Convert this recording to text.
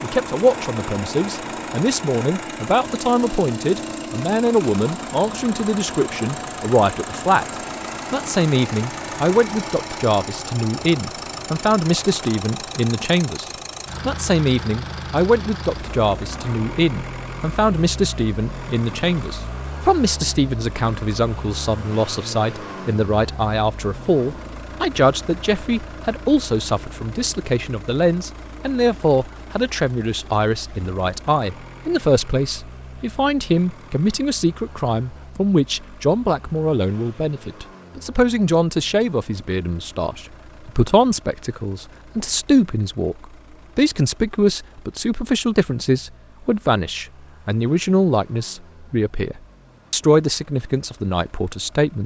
We kept a watch on the premises, and this morning, about the time appointed, a man and a woman, answering to the description, arrived at the flat. That same evening, I went with Dr. Jarvis to New Inn, and found Mr. Stephen in the chambers. From Mr. Stephen's account of his uncle's sudden loss of sight in the right eye after a fall, I judged that Geoffrey had also suffered from dislocation of the lens, and therefore had a tremulous iris in the right eye. In the first place, we find him committing a secret crime from which John Blackmore alone will benefit. But supposing John to shave off his beard and moustache, to put on spectacles, and to stoop in his walk, these conspicuous but superficial differences would vanish, and the original likeness reappear. Destroy the significance of the night porter's statement.